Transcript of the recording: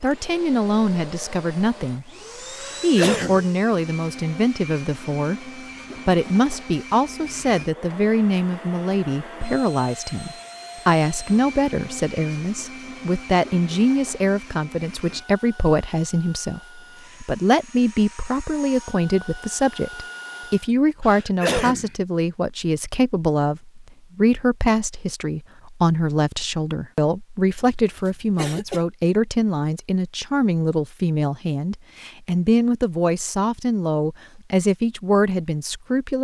D'Artagnan alone had discovered nothing. He, ordinarily the most inventive of the four, but it must be also said that the very name of Milady paralyzed him. "I ask no better," said Aramis, with that ingenious air of confidence which every poet has in himself. "But let me be properly acquainted with the subject. If you require to know positively what she is capable of, read her past history on her left shoulder." Bill reflected for a few moments, wrote 8 or 10 lines in a charming little female hand, and then with a voice soft and low, as if each word had been scrupulously